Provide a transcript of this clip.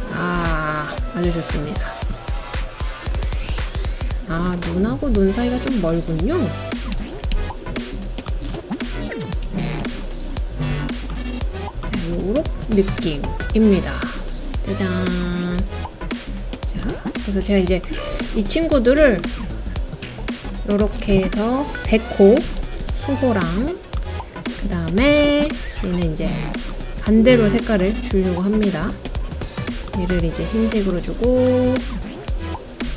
아주 좋습니다. 눈하고 눈 사이가 좀 멀군요. 요런 느낌입니다. 짜잔. 자, 그래서 제가 이제 이 친구들을 요렇게 해서 백호, 수호랑 그 다음에 얘는 이제 반대로 색깔을 주려고 합니다. 얘를 이제 흰색으로 주고